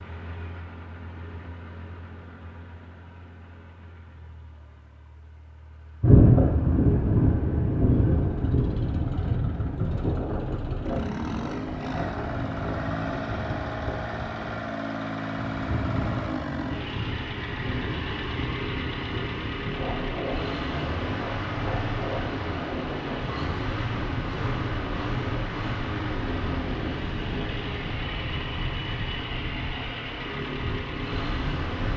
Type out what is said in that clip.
(no speech)